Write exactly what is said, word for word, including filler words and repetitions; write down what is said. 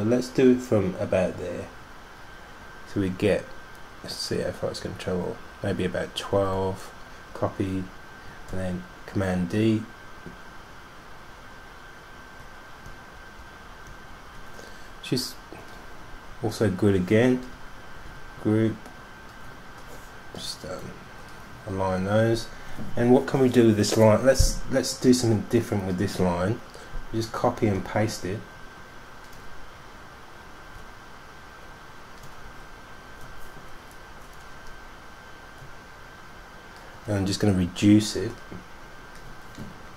Let's do it from about there. So we get, let's see how far it's going to travel, maybe about twelve, copy, and then Command D. Which is also good again. Group, just um, align those. And what can we do with this line? Let's let's do something different with this line. Just copy and paste it. And I'm just going to reduce it.